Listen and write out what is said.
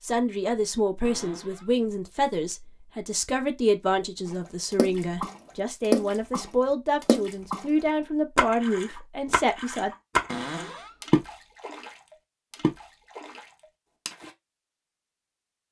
Sundry other small persons with wings and feathers had discovered the advantages of the syringa. Just then one of the spoiled dove children flew down from the barn roof and sat beside